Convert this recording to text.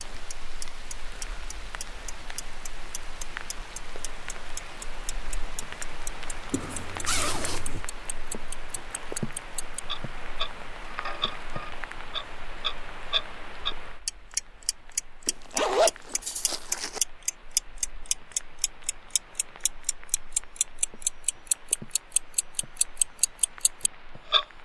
(no speech)